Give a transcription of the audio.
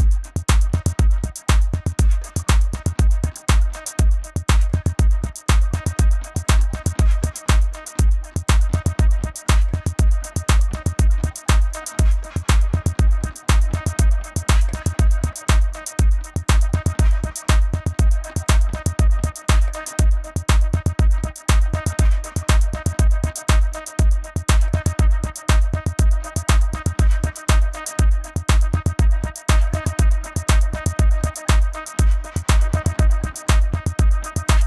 (no speech)